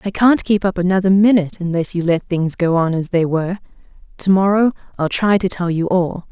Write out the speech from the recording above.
I can't keep up another minute unless you let things go on as they were. Tomorrow, I'll try to tell you all.